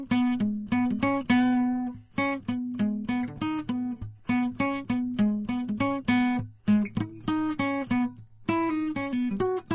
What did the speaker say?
(no speech)